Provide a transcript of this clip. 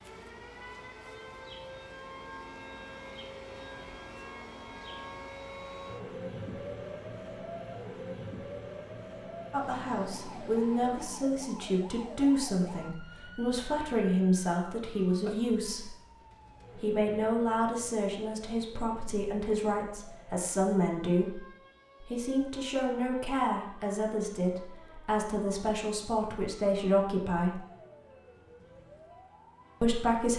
At the house with a nervous solicitude to do something, and was flattering himself that he was of use. He made no loud assertion as to his property and his rights, as some men do. He seemed to show no care, as others did, as to the special spot which they should occupy. Pushed back his